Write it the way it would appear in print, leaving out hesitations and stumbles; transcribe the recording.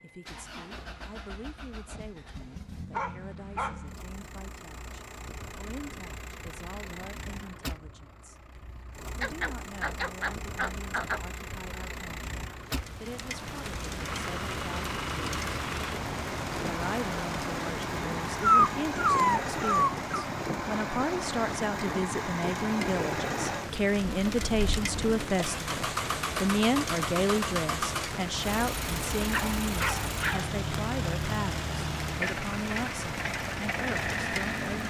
If he could speak, I believe he would say with me that paradise is attained by touch, for in touch is all love and intelligence. We do not know how long the Indians have occupied our country, but it has probably been 7,000 years. Arriving into large canoes is an interesting experience. When a party starts out to visit the neighboring villages, carrying invitations to a festival, the men are gaily dressed and shout and sing in unison as they ply their paddles, but upon the outside, and others don't wait